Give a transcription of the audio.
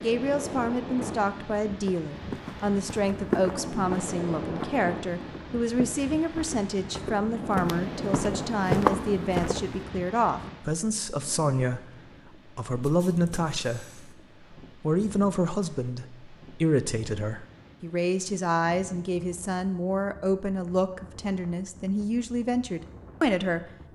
Gabriel's farm had been stocked by a dealer, on the strength of Oak's promising look and character, who was receiving a percentage from the farmer till such time as the advance should be cleared off. Presence of Sonia, of her beloved Natasha, or even of her husband, irritated her. He raised his eyes and gave his son more open a look of tenderness than he usually ventured. He pointed at her,